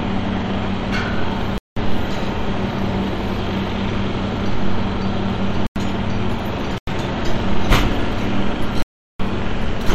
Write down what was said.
(no speech)